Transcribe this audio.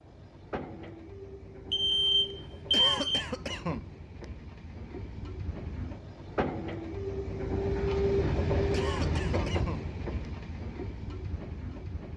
(no speech)